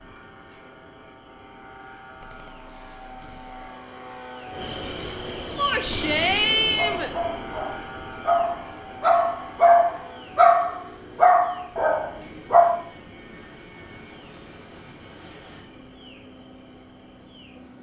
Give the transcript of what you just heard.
For shame!